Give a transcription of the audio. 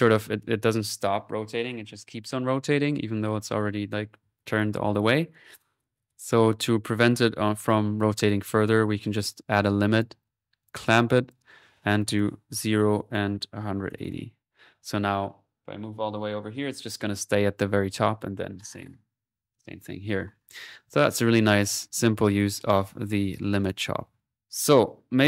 sort of it doesn't stop rotating, it just keeps on rotating even though it's already like turned all the way. So to prevent it from rotating further, we can just add a limit, clamp it, and do 0 and 180. So now if I move all the way over here, it's just going to stay at the very top, and then same thing here. So that's a really nice simple use of the limit chop. So maybe